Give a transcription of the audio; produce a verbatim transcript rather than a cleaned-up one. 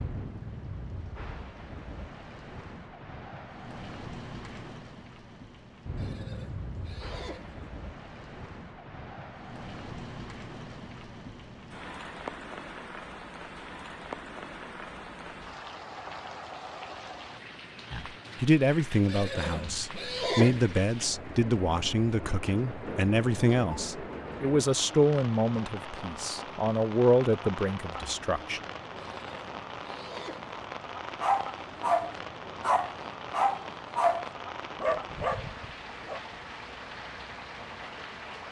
He did everything about the house. Made the beds, did the washing, the cooking, and everything else. It was a stolen moment of peace on a world at the brink of destruction.